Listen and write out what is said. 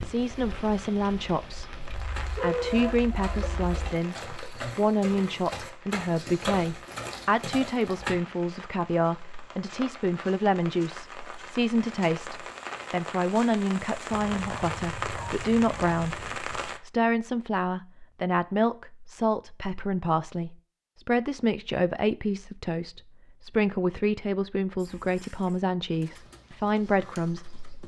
Season and fry some lamb chops. Add 2 green peppers sliced thin, 1 onion chopped and a herb bouquet. Add 2 tablespoonfuls of caviar and a teaspoonful of lemon juice. Season to taste. Then fry 1 onion cut fine in hot butter, but do not brown. Stir in some flour, then add milk, salt, pepper and parsley. Spread this mixture over 8 pieces of toast. Sprinkle with 3 tablespoonfuls of grated Parmesan cheese, fine breadcrumbs